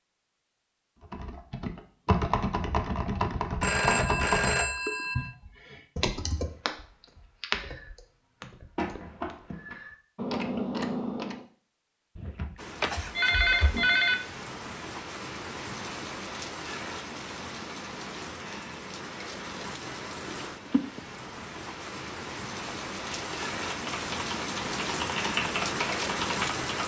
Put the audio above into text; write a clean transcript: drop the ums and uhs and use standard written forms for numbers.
(no speech)